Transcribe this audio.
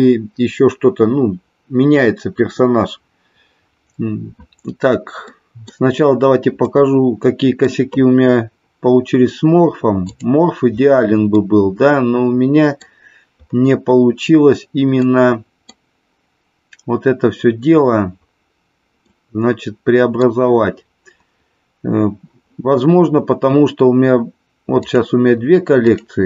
еще что-то, ну, меняется персонаж. Так, сначала давайте покажу, какие косяки у меня получились с морфом. Морф идеален бы был, да, но у меня не получилось именно вот это все дело, значит, преобразовать. Возможно, потому что у меня, вот сейчас у меня две коллекции.